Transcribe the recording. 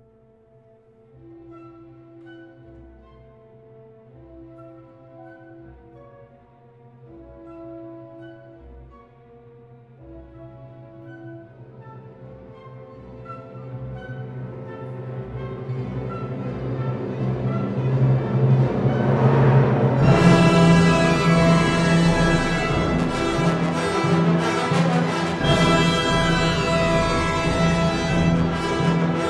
(no speech)